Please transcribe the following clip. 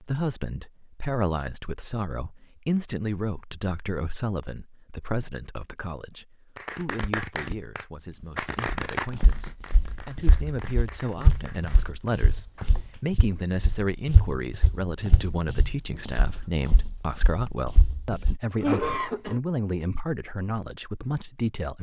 The husband, paralyzed with sorrow, instantly wrote to Dr. O'Sullivan, the president of the college, who in youthful years was his most intimate acquaintance, and whose name appeared so often in Oscar's letters, making the necessary inquiries relative to one of the teaching staff named Oscar Otwell, up in every item, and willingly imparted her knowledge with much detail